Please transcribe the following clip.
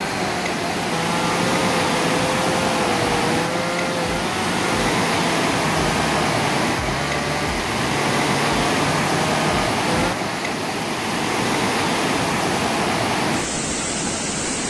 (no speech)